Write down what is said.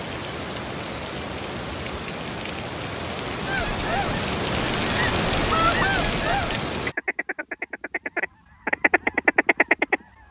(no speech)